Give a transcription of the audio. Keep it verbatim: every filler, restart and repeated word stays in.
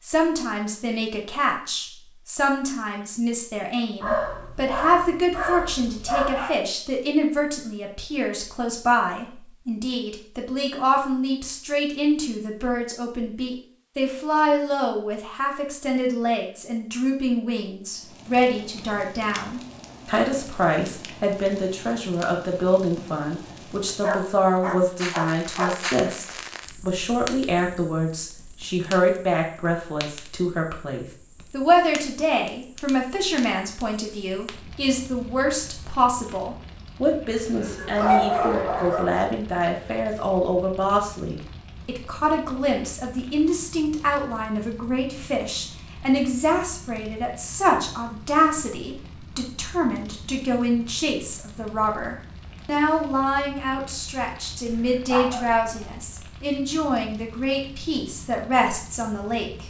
Sometimes they make a catch, sometimes miss their aim, but have the good fortune to take a fish that inadvertently appears close by. Indeed, the bleak often leap straight into the bird's open beak. They fly low with half extended legs and drooping wings, ready to dart down. Titus Price had been the treasurer of the building fund which the bazaar was designed to assist, but shortly afterwards she hurried back breathless to her place. The weather today, from a fisherman's point of view, is the worst possible. What business am ye for go blabbing thy affairs all over Bosley? It caught a glimpse of the indistinct outline of a great fish, and exasperated at such audacity, determined to go in chase of the robber. Now lying outstretched in midday drowsiness, enjoying the great peace that rests on the lake,